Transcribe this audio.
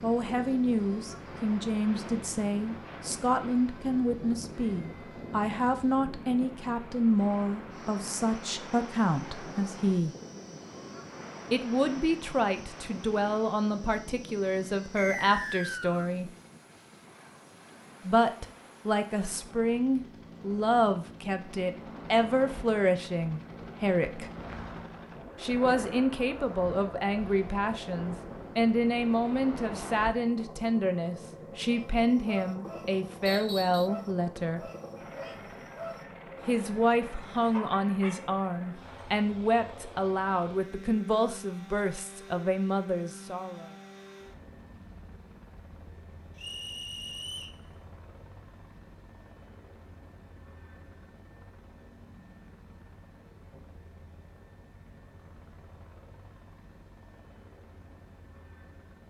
O heavy news, King James did say, Scotland can witness be. I have not any captain more of such account as he. It would be trite to dwell on the particulars of her after-story. But, like a spring, love kept it ever flourishing, Herrick. She was incapable of angry passions, and in a moment of saddened tenderness, she penned him a farewell letter. His wife hung on his arm, and wept aloud with the convulsive bursts of a mother's sorrow.